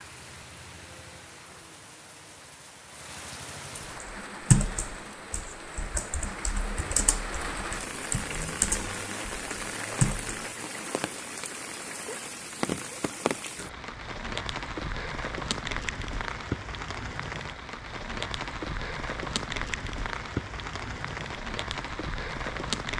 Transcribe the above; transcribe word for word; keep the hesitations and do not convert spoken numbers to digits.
(no speech)